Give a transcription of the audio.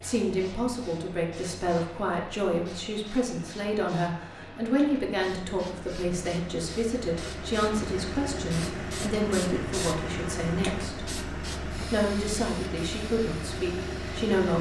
It seemed impossible to break the spell of quiet joy which his presence laid on her, and when he began to talk of the place they had just visited, she answered his questions and then waited for what he should say next. No, decidedly she could not speak. She no longer